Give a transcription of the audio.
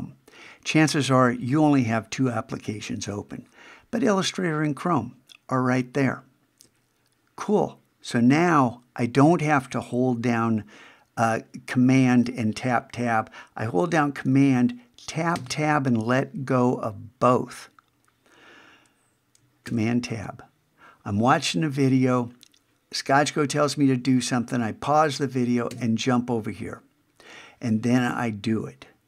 chances are you only have 2 applications open, but Illustrator and Chrome are right there. Cool. So now I don't have to hold down Command and Tap Tab. I hold down Command, Tap Tab, and let go of both. Command Tab. I'm watching a video. Scotchgo tells me to do something. I pause the video and jump over here. And then I do it.